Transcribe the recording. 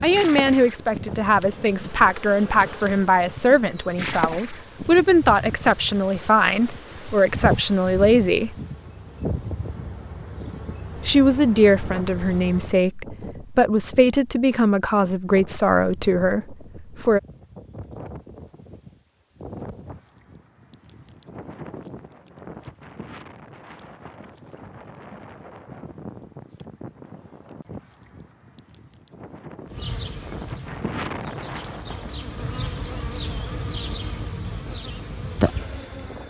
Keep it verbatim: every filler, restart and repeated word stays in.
A young man who expected to have his things packed or unpacked for him by a servant when he traveled would have been thought exceptionally fine, or exceptionally lazy. She was a dear friend of her namesake, but was fated to become a cause of great sorrow to her, for